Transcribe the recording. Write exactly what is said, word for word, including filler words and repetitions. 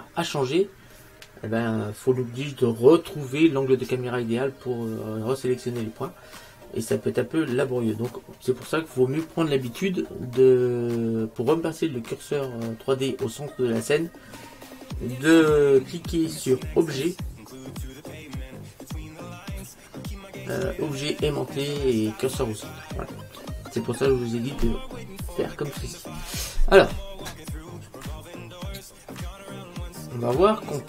a changé, eh ben, faut l'oblige de retrouver l'angle de caméra idéal pour euh, resélectionner les points. Et ça peut être un peu laborieux. Donc c'est pour ça qu'il vaut mieux prendre l'habitude de, pour remplacer le curseur trois D au centre de la scène, de cliquer sur objet, euh, objet aimanté et curseur au centre. Voilà. C'est pour ça que je vous ai dit de faire comme ceci. Alors, on va voir qu'on